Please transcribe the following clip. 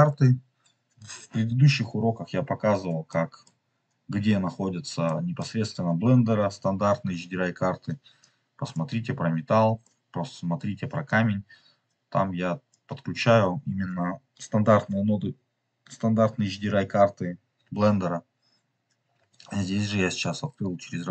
карты. В предыдущих уроках я показывал, где находятся непосредственно блендера стандартные HDRI карты. Посмотрите про металл, посмотрите про камень. Там я подключаю именно стандартные ноды, стандартные HDRI карты блендера. Здесь же я сейчас открыл через